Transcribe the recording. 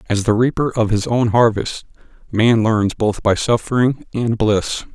As the reaper of his own harvest, man learns both by suffering and bliss.